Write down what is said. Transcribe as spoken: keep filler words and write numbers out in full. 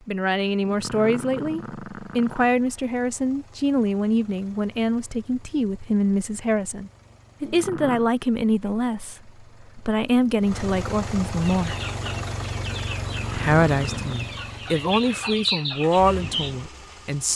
Been writing any more stories lately? Inquired Mister Harrison genially one evening when Anne was taking tea with him and Missus Harrison. It isn't that I like him any the less, but I am getting to like orphans the more. Paradise to me, if only free from war and tumult, and